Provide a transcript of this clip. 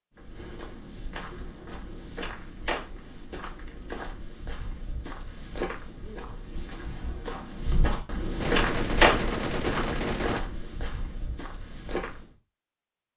(no speech)